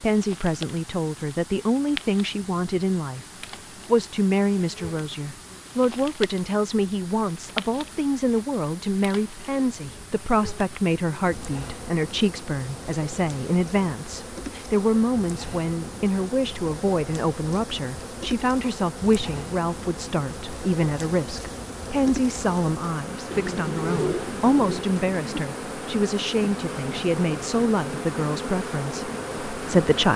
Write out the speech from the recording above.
Pansy presently told her that the only thing she wanted in life was to marry Mr. Rosier. Lord Warburton tells me he wants, of all things in the world, to marry Pansy. The prospect made her heart beat and her cheeks burn, as I say, in advance. There were moments when, in her wish to avoid an open rupture, she found herself wishing Ralph would start, even at a risk. Pansy's solemn eyes, fixed on her own, almost embarrassed her. She was ashamed to think she had made so light of the girl's preference. Said the child.